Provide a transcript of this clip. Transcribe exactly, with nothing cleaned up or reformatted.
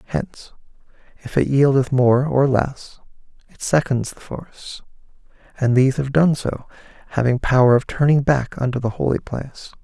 Hence, if it yieldeth more or less, it seconds the force, and these have done so, having power of turning back unto the holy place.